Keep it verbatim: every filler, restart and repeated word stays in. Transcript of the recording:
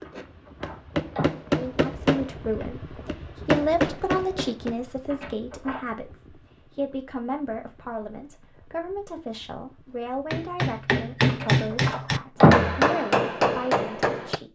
in absolute ruin. He lived to put on the cheekiness of his gait and habits. He had become member of Parliament, government official, railway director, and club aristocrat, merely by dint of cheek.